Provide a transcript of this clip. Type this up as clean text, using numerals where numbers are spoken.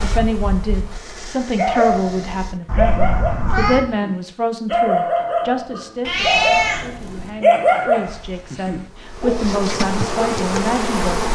if anyone did, something terrible would happen apparently. The dead man was frozen through, just as stiff as you hang up the trees, Jake said, with the most satisfied air imaginable.